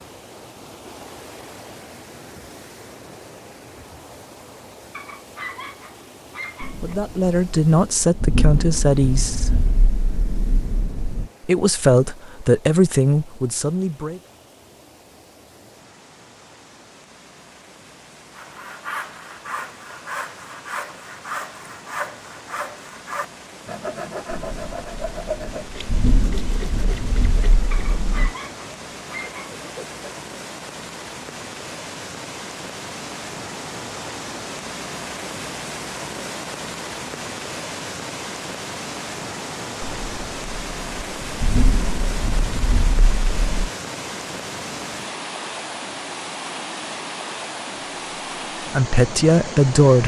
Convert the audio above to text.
But that letter did not set the Countess at ease. It was felt that everything would suddenly break. And Petya adored